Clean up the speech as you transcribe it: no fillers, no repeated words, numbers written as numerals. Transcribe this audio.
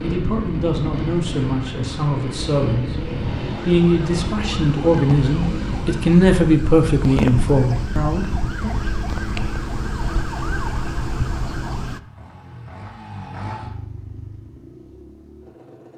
The department does not know so much as some of its servants. Being a dispassionate organism, it can never be perfectly informed.